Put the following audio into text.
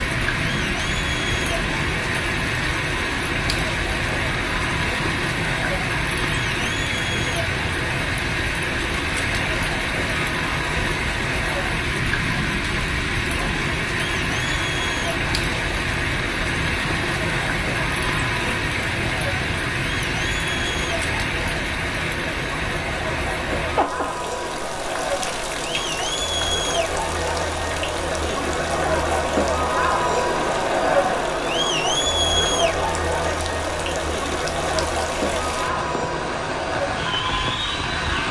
(no speech)